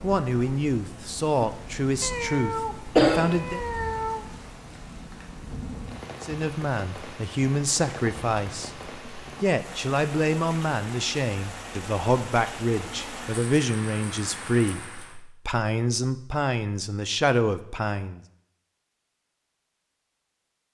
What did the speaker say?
One who in youth sought truest truth and found a sin of man, a human sacrifice. Yet shall I blame on man the shame of the hog-backed ridge where the vision ranges free, pines and the shadow of pines.